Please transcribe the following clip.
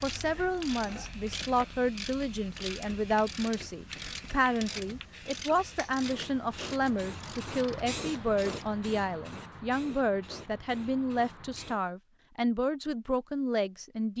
For several months they slaughtered diligently and without mercy. Apparently it was the ambition of Schlemmer to kill every bird on the island. Young birds that had been left to starve, and birds with broken legs and